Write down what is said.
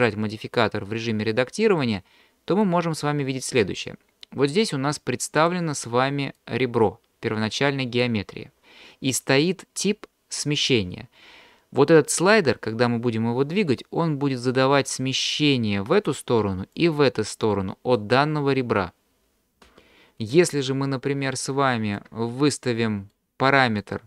модификатор в режиме редактирования, то мы можем с вами видеть следующее. Вот здесь у нас представлено с вами ребро первоначальной геометрии. И стоит тип смещения. Вот этот слайдер, когда мы будем его двигать, он будет задавать смещение в эту сторону и в эту сторону от данного ребра. Если же мы, например, с вами выставим параметр